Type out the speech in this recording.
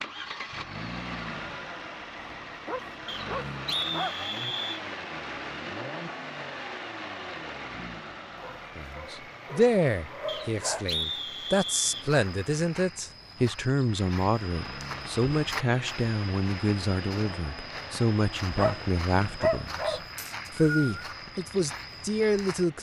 There, he exclaimed. That's splendid, isn't it? His terms are moderate. So much cash down when the goods are delivered. So much in blackmail afterwards. Philippe, it was dear little